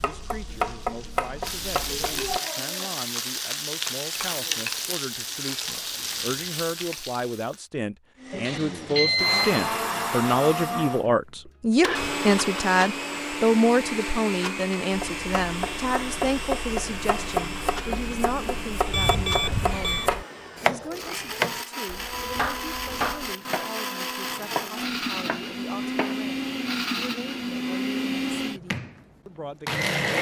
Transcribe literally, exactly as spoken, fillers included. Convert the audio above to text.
This creature, his most prized possession, Tanlan with the utmost moral callousness ordered to seduce her, urging her to apply without stint, and to its fullest extent, her knowledge of evil arts. Yep, answered Tad, though more to the pony than in answer to them. Tad was thankful for the suggestion, but he was not looking for that move at the moment. He was going to suggest, too, that it might be pleasant relief for all of them to accept the hospitality of the Oxford Land, who remained in their new vicinity. Brought the